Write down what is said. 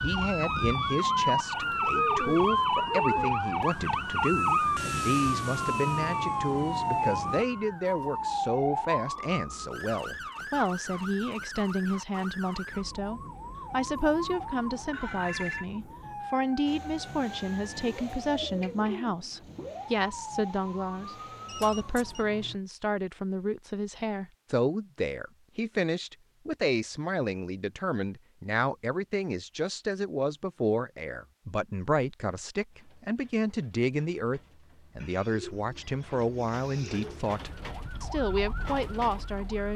He had in his chest a tool for everything he wanted to do, and these must have been magic tools because they did their work so fast and so well. "Well," said he, extending his hand to Monte Cristo, "I suppose you have come to sympathize with me, for indeed misfortune has taken possession of my house." "Yes," said Danglars, while the perspiration started from the roots of his hair. "So there," he finished, with a smilingly determined, "now everything is just as it was before" air. Button-Bright got a stick and began to dig in the earth, and the others watched him for a while in deep thought. "Still, we have quite lost our dear